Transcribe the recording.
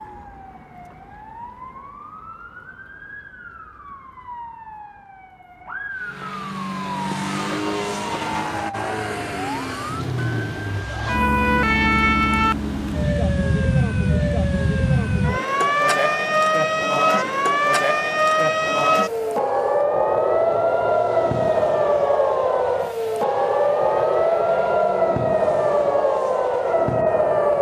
(no speech)